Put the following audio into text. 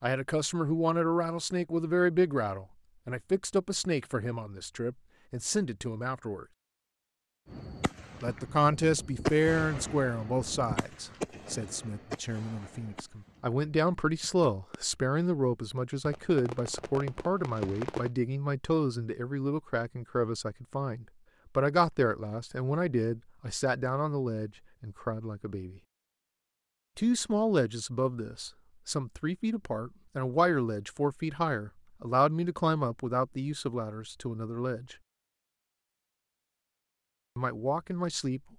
I had a customer who wanted a rattlesnake with a very big rattle, and I fixed up a snake for him on this trip and sent it to him afterwards. Let the contest be fair and square on both sides, said Smith, the chairman of the Phoenix Company. I went down pretty slow, sparing the rope as much as I could by supporting part of my weight by digging my toes into every little crack and crevice I could find. But I got there at last, and when I did, I sat down on the ledge and cried like a baby. 2 small ledges above this, some 3 feet apart, and a wire ledge 4 feet higher, allowed me to climb up without the use of ladders to another ledge. I might walk in my sleep